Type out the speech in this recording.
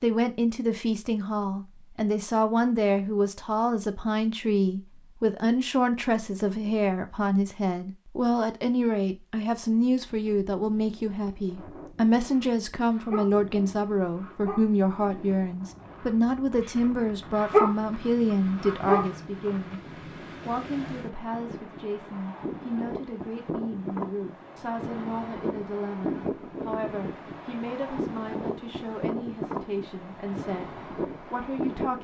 They went into the feasting hall, and they saw one there who was tall as a pine tree, with unshorn tresses of hair upon his head. "Well, at any rate, I have some news for you that will make you happy. A messenger has come from my lord Genzaburô, for whom your heart yearns." But not with the timbers brought from Mount Pelion did Argus begin. Walking through the palace with Jason, he noted a great beam in the roof, saw Zenyatta in a dilemma. However, he made up his mind not to show any hesitation, and said, "What are you talking